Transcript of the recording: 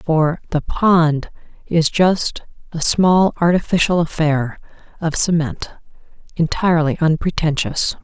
for the pond is just a small artificial affair of cement, entirely unpretentious.